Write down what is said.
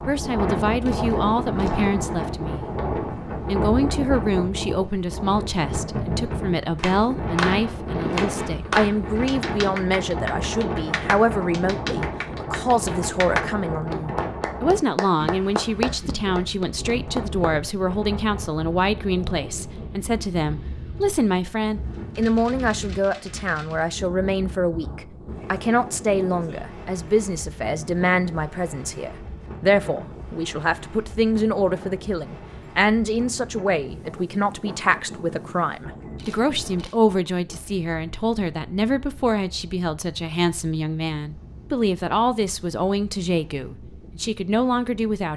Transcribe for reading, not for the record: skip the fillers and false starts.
First, I will divide with you all that my parents left me." And going to her room, she opened a small chest and took from it a bell, a knife, and a little stick. "I am grieved beyond measure that I should be, however remotely, the cause of this horror coming on me." It was not long, and when she reached the town, she went straight to the dwarves who were holding council in a wide green place, and said to them, "Listen, my friend. In the morning I shall go up to town, where I shall remain for a week. I cannot stay longer, as business affairs demand my presence here. Therefore, we shall have to put things in order for the killing, and in such a way that we cannot be taxed with a crime." The Grosh seemed overjoyed to see her, and told her that never before had she beheld such a handsome young man. She believed that all this was owing to Jegu, and she could no longer do without